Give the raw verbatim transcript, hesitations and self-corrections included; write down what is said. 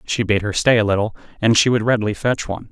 She bade her stay a little, and she would readily fetch one.